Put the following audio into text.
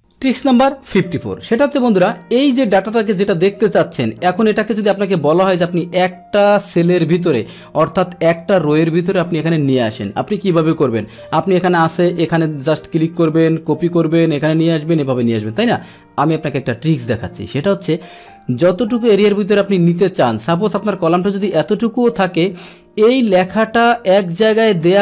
Tricks number 54 সেটা হচ্ছে বন্ধুরা এই যে ডাটাটাকে যেটা দেখতে চাচ্ছেন এখন এটাকে যদি আপনাকে বলা হয় যে আপনি একটা সেলের ভিতরে অর্থাৎ একটা রোয়ের ভিতরে আপনি এখানে নিয়ে আসেন, আপনি কিভাবে করবেন? আপনি এখানে আসে এখানে জাস্ট ক্লিক করবেন, কপি করবেন, এখানে নিয়ে আসবেন, এভাবে নিয়ে আসবেন, তাই না? আমি আপনাকে একটা ট্রিক্স দেখাচ্ছি, সেটা হচ্ছে যতটুকু এরিয়ার ভিতরে আপনি নিতে চান, সাপোজ আপনার কলামটা যদি এতটুকুও থাকে, এই লেখাটা এক জায়গায় দেয়া